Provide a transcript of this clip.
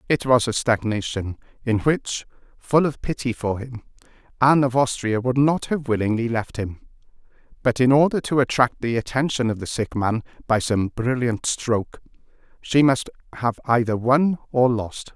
It was a stagnation in which, full of pity for him, Anne of Austria would not have willingly left him. But in order to attract the attention of the sick man by some brilliant stroke, she must have either won or lost.